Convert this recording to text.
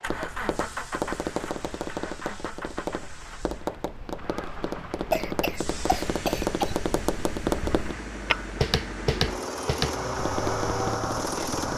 (no speech)